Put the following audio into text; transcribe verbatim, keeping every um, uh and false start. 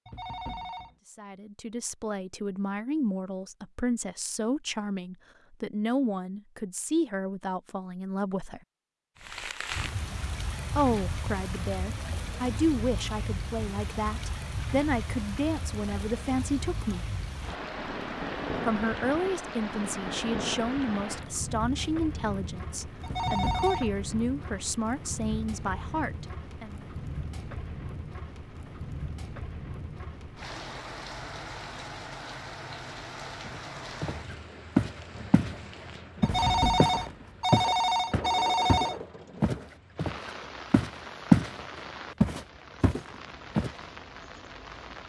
decided to display to admiring mortals a princess so charming that no one could see her without falling in love with her. "Oh," cried the bear, "I do wish I could play like that. Then I could dance whenever the fancy took me." From her earliest infancy, she had shown the most astonishing intelligence, and the courtiers knew her smart sayings by heart. And